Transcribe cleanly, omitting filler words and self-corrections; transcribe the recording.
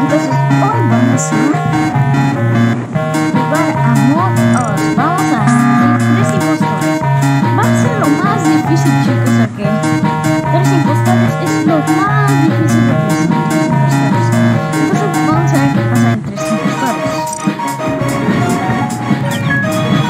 Oi bonusnya. Amor a las balas tres impostores. Va a ser lo más difícil, chicos, ok. 3 impostores es lo más difícil de pensar. 3 impostores. Entonces vamos a ver qué pasa en 3 impostores.